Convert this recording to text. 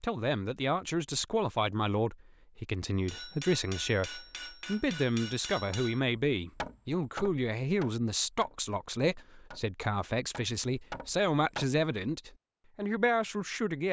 Tell them that the archer is disqualified, my lord," he continued, addressing the sheriff, "and bid them discover who he may be." "You'll cool your heels in the stocks, Locksley," said Carfax, viciously. "So much is evident." "And who bear shall shoot again?"